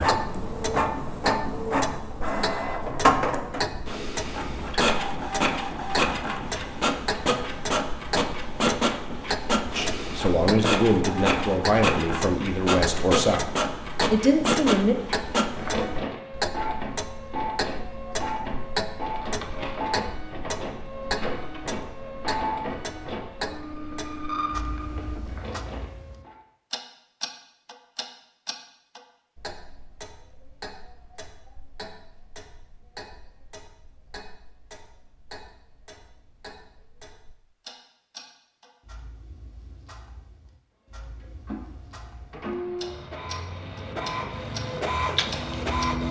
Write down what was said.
So long as the wind did not blow violently from either west or south. It didn't seem to nip.